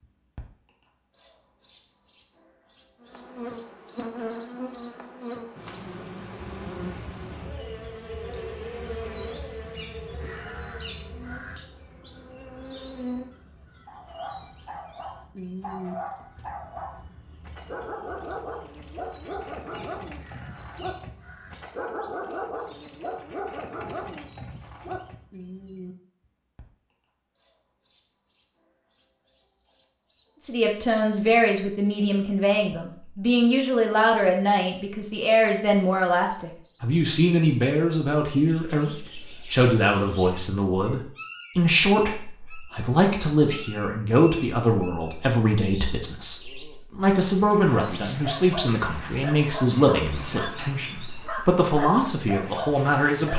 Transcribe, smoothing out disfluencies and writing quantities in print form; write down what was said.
The intensity of tones varies with the medium conveying them, being usually louder at night because the air is then more elastic. Have you seen any bears about here, Eric? Shouted out a voice in the wood. In short, I'd like to live here and go to the other world every day to business. Like a suburban resident who sleeps in the country and makes his living in the city pension. But the philosophy of the whole matter is